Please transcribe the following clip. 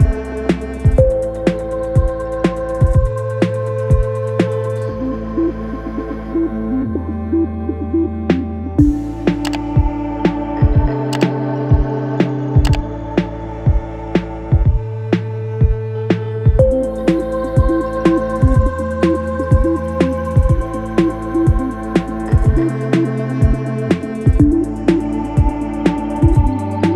(no speech)